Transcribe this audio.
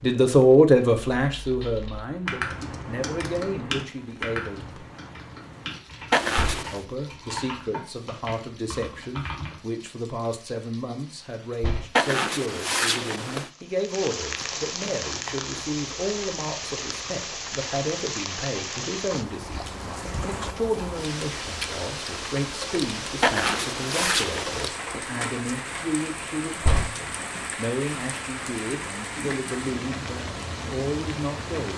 Did the thought ever flash through her mind that never again would she be able to uncover the secrets of the heart of deception which for the past 7 months had raged so furiously within her? He gave orders that Mary should receive all the marks of respect that had ever been paid to his own deceased mother. An extraordinary mission was, with great speed, to snatch to congratulate her, the agony through which she was passing, knowing as she did, and still believed that all was not gold